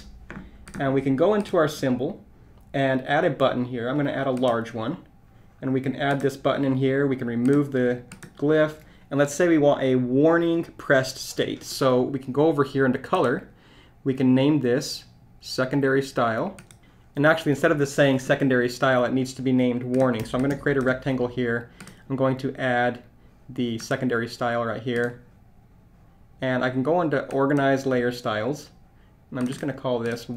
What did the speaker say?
And we can go into our symbol and add a button here. I'm going to add a large one. And we can add this button in here. We can remove the glyph. And let's say we want a warning pressed state. So we can go over here into color. We can name this secondary style. And actually, instead of this saying secondary style, it needs to be named warning. So I'm going to create a rectangle here. I'm going to add the secondary style right here. And I can go into organize layer styles. And I'm just going to call this